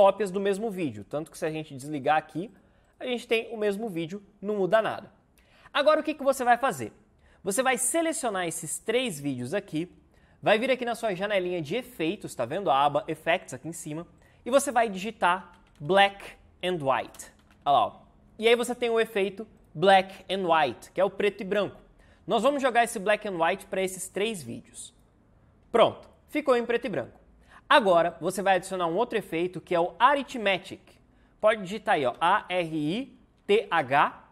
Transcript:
cópias do mesmo vídeo, tanto que se a gente desligar aqui, a gente tem o mesmo vídeo, não muda nada. Agora o que você vai fazer? Você vai selecionar esses 3 vídeos aqui, vai vir aqui na sua janelinha de efeitos, tá vendo a aba Effects aqui em cima, e você vai digitar Black and White. Olha lá, ó. E aí você tem o efeito Black and White, que é o preto e branco. Nós vamos jogar esse Black and White para esses 3 vídeos. Pronto, ficou em preto e branco. Agora você vai adicionar um outro efeito que é o Arithmetic. Pode digitar aí, ó, A-R-I-T-H